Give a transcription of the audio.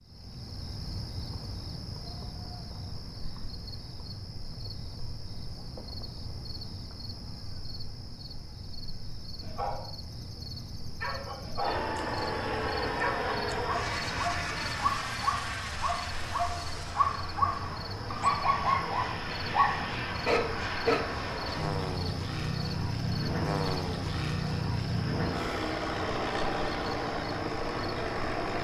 (no speech)